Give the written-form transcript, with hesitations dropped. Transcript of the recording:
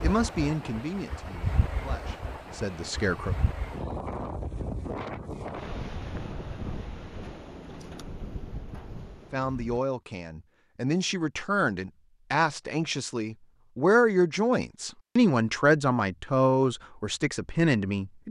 It must be inconvenient to eat human flesh, said the Scarecrow. Found the oil can, and then she returned and asked anxiously, "Where are your joints? If anyone treads on my toes or sticks a pin into me,